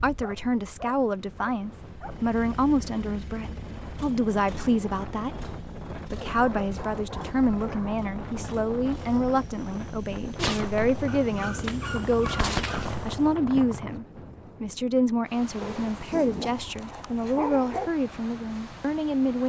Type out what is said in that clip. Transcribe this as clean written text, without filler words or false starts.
Arthur returned a scowl of defiance, muttering almost under his breath, "I'll do as I please about that." But cowed by his brother's determined look and manner, he slowly and reluctantly obeyed. "You are very forgiving, Elsie; but go, child, I shall not abuse him." Mr. Dinsmore answered with an imperative gesture, and the little girl hurried from the room, burning in midwinter.